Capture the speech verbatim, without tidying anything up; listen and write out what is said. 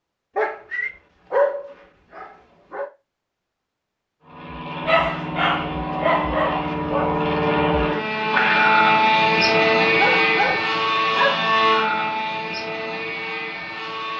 (no speech)